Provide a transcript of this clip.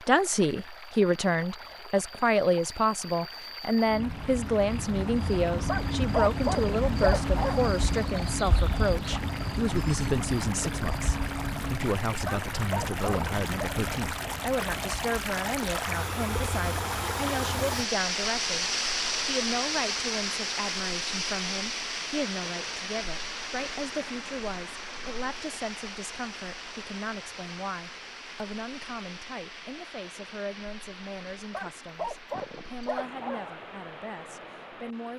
"Does he?" he returned, as quietly as possible, and then, his glance meeting Theo's, she broke into a little burst of horror-stricken self-reproach. "He was with Mrs. Bensusan 6 months. Came to her house about the time Mr. Bowen hired me the 13th. I would not disturb her on any account, and besides, I know she will be down directly. He had no right to win such admiration from him. He had no right to give it." Bright as the future was, it left a sense of discomfort, he could not explain why, of an uncommon type in the face of her ignorance of manners and customs. Pamela had never, at her best, been more